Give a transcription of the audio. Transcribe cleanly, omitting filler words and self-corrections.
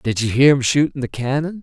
Did you hear him shooting the cannon?